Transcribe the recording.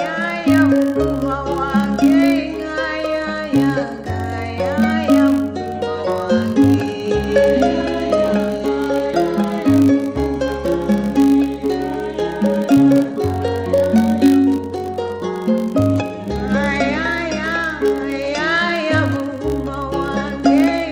(no speech)